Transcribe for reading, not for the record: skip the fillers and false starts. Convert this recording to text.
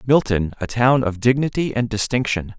Milton, a town of dignity and distinction.